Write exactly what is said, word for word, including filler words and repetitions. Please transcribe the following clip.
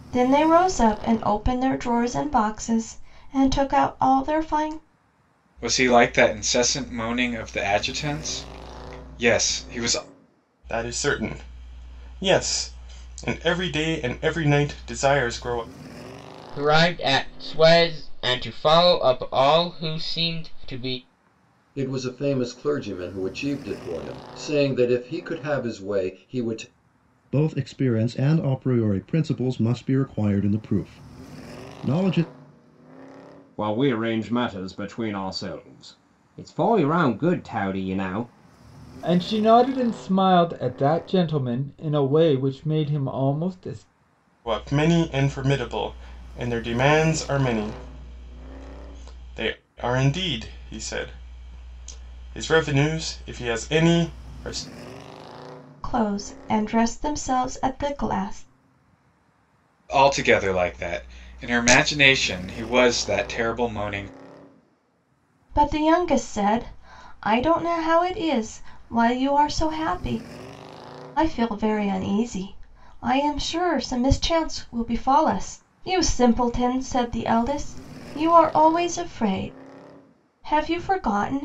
Then they rose up and opened their drawers and boxes, and took out all their fine... Was he like that incessant moaning of the adjutants? Yes, he was... That is certain. Yes, and every day and every night desires grow up. Arrived at Suez, and to follow up all who seemed to be... It was a famous clergyman who achieved it for him, saying that if he could have his way, he would... Both experience and a priori principles must be required in the proof. Knowledge is... While we arrange matters between ourselves. It's for your own good, Towdy, you know. And she nodded and smiled at that gentleman in a way which made him almost as... What many and formidable, and their demands are many. They are indeed, he said. His revenues, if he has any, are... clothes and dressed themselves at the glass. Altogether like that. In her imagination, he was that terrible moaning. But the youngest said, I don't know how it is, why you are so happy. I feel very uneasy. I am sure some mischance will befall us. You simpleton, said the eldest, you are always afraid. Have you forgotten